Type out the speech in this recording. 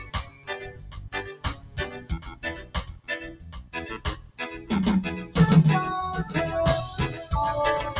(no speech)